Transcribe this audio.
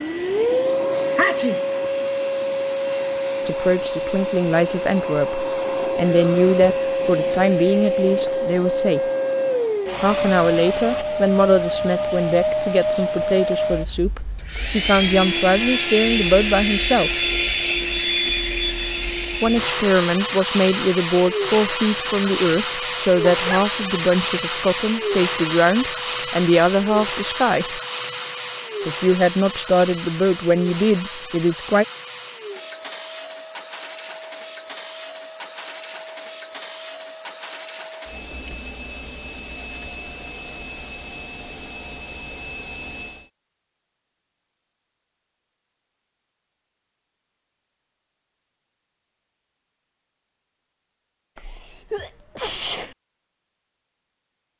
Approached the twinkling lights of Antwerp, and they knew that, for the time being at least, they were safe. Half an hour later, when Mother de Smet went back to get some potatoes for the soup, she found Jan proudly steering the boat by himself. One experiment was made with a board 4 feet from the earth, so that half of the bunches of cotton faced the ground and the other half the sky. If you had not started the boat when you did, it is quite